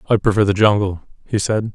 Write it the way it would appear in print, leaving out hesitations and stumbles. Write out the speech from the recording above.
"I prefer the jungle," he said.